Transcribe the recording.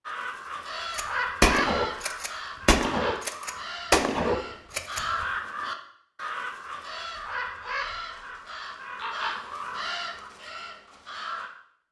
(no speech)